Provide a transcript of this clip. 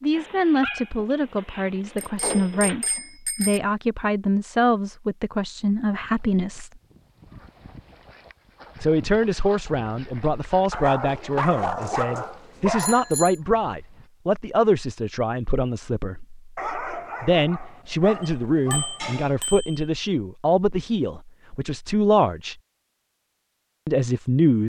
These men left to political parties the question of rights. They occupied themselves with the question of happiness. So he turned his horse round and brought the false bride back to her home and said, "This is not the right bride. Let the other sister try and put on the slipper." Then she went into the room and got her foot into the shoe, all but the heel, which was too large. And as if news